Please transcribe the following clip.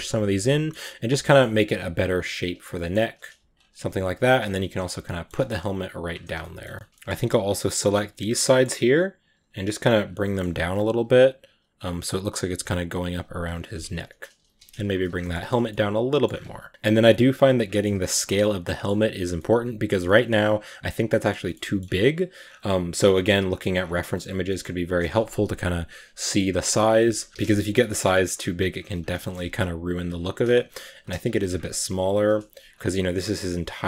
some of these in and just kind of make it a better shape for the neck, something like that. And then you can also kind of put the helmet right down there. I think I'll also select these sides here and just kind of bring them down a little bit. So it looks like it's kind of going up around his neck, and maybe bring that helmet down a little bit more. And then I do find that getting the scale of the helmet is important, because right now I think that's actually too big. So again, looking at reference images could be very helpful to kind of see the size, because if you get the size too big, it can definitely kind of ruin the look of it. And I think it is a bit smaller because, you know, this is his entire